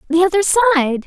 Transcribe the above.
The other side.